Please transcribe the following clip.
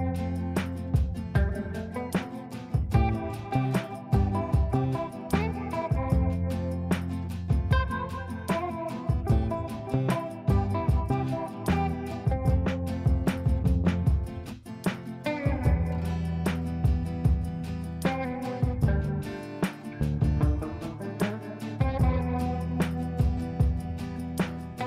(no speech)